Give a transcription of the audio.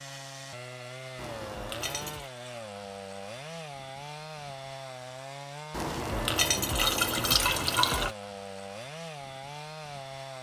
(no speech)